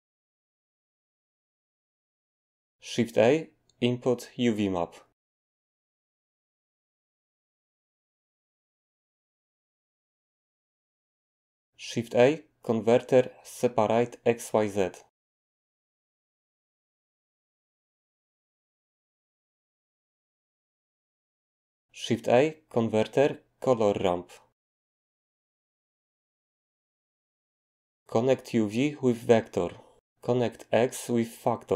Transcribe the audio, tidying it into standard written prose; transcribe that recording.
Shift-A, input UV map. Shift-A, converter separate XYZ. Shift-A, converter color ramp. Connect UV with vector. Connect X with factor.